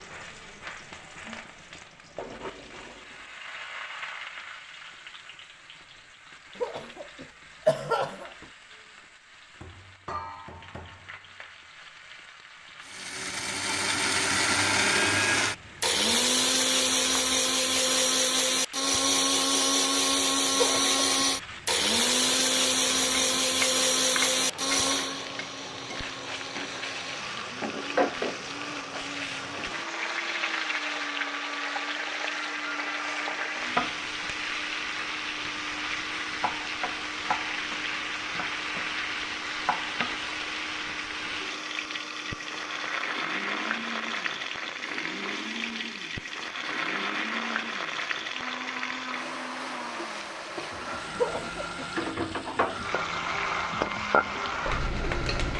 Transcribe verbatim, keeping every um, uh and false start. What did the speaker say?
(no speech)